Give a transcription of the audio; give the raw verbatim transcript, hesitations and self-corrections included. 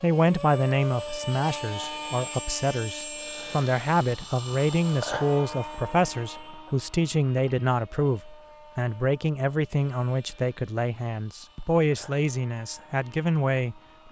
They went by the name of "smashers" or "upsetters," from their habit of raiding the schools of professors whose teaching they did not approve, and breaking everything on which they could lay hands. Boyish laziness had given way